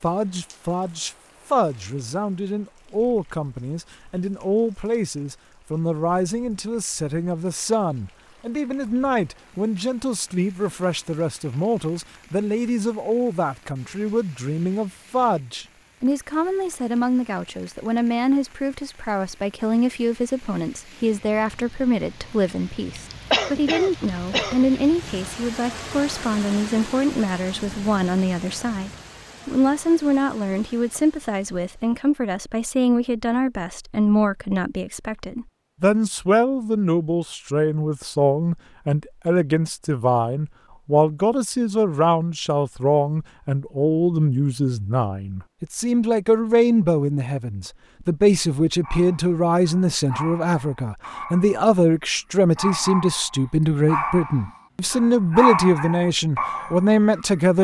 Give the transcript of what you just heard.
Fudge, fudge, fudge resounded in all companies and in all places, from the rising until the setting of the sun. And even at night, when gentle sleep refreshed the rest of mortals, the ladies of all that country were dreaming of fudge. It is commonly said among the gauchos that when a man has proved his prowess by killing a few of his opponents, he is thereafter permitted to live in peace. But he didn't know, and in any case he would like to correspond on these important matters with one on the other side. When lessons were not learned, he would sympathize with and comfort us by saying we had done our best and more could not be expected. Then swell the noble strain with song and elegance divine, while goddesses around shall throng, and all the muses 9. It seemed like a rainbow in the heavens, the base of which appeared to rise in the centre of Africa, and the other extremity seemed to stoop into Great Britain. It's the nobility of the nation, when they met together